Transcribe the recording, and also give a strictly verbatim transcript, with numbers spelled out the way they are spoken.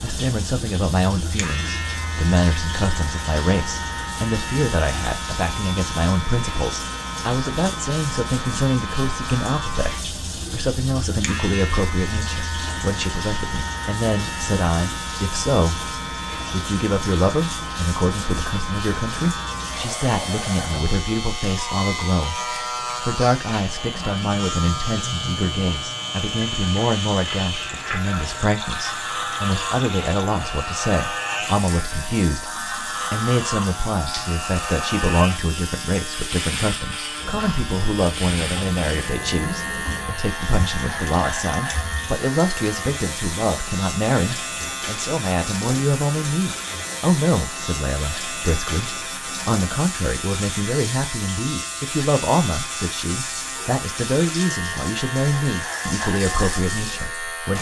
stammered something about my own feelings, the manners and customs of my race, and the fear that I had of acting against my own principles. I was about saying something concerning the Corsican alphabet, or something else of an equally appropriate nature, when she prevented me, and then, said I, if so, would you give up your lover, in accordance with the custom of your country? She sat looking at me with her beautiful face all aglow, her dark eyes fixed on mine with an intense and eager gaze. I began to be more and more aghast with tremendous frankness, and was utterly at a loss what to say. Alma looked confused, and made some reply to the effect that she belonged to a different race with different customs. Common people who love one another may marry if they choose, or take the punishment which the law assigns, but illustrious victims who love cannot marry, and so, my Atamor, you have only me. Oh no, said Layla, briskly. On the contrary, it would make me very happy indeed. If you love Alma, said she, that is the very reason why you should marry me, an equally appropriate nature. When